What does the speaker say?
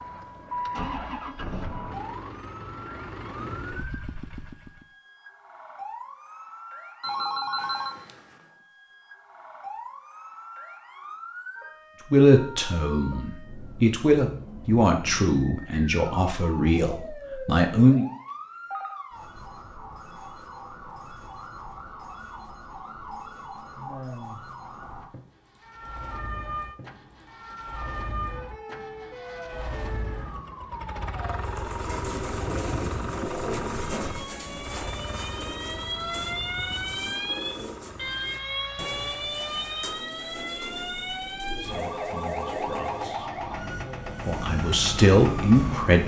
Will atone. It will. You are true, and your offer real. My only for I was still incredulous.